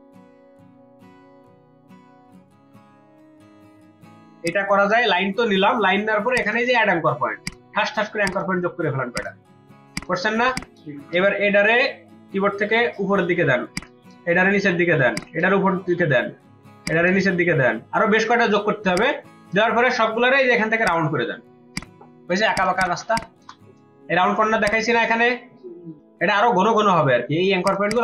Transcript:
এটা করা যায়। লাইন তো নিলাম, লাইন নেওয়ার পরে এখানে যে অ্যাড অ্যাঙ্কর পয়েন্ট, ঠাস ঠাস করে অ্যাঙ্কর পয়েন্ট যোগ করে ফেলান কয়টা, করছেন না? এবার এডারে কিবোর্ড থেকে উপরের দিকে দেন, এডারে নিচের দিকে দেন, এডারে উপরের দিকে দেন, এডারে নিচের দিকে দেন, আরো বেশ কয়টা যোগ করতে হবে। দেওয়ার পরে সবগুলোরে এই যে এখান থেকে রাউন্ড করে দেন। বুঝছে? একা বাঁকা রাস্তা, এই রাউন্ড কর্নার দেখাইছি না এখানে, এটা আরো ঘন ঘন হবে আর কি। এই অ্যাঙ্কর পয়েন্ট